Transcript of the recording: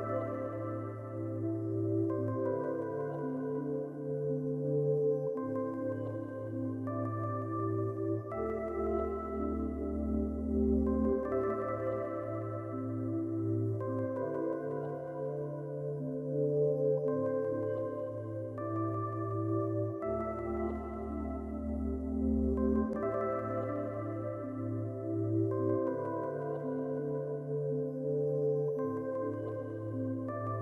(no speech)